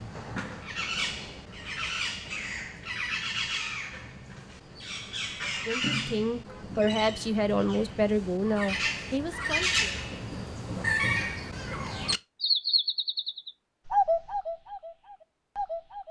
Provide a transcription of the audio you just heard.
Don't you think perhaps you had almost better go now? He was confused.